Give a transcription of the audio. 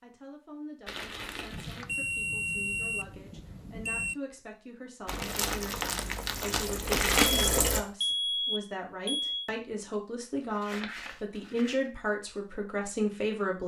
I telephoned the Duchess to send someone for people to meet your luggage, and not to expect you herself at dinner time, like you were taking to us. Was that right? The fight is hopelessly gone, but the injured parts were progressing favorably.